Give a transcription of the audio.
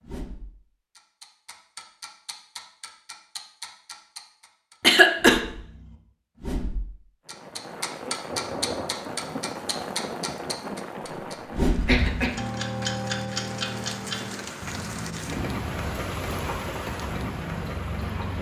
(no speech)